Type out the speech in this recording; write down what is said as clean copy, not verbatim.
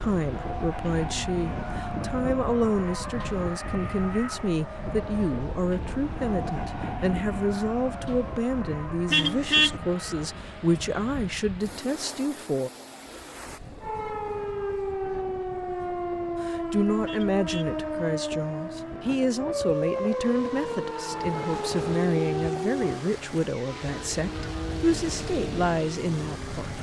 "Time," replied she. "Time alone, Mr. Jones, can convince me that you are a true penitent, and have resolved to abandon these vicious courses which I should detest you for. "Do not imagine it," cries Jones. "He is also lately turned Methodist, in hopes of marrying a very rich widow of that sect, whose estate lies in that part.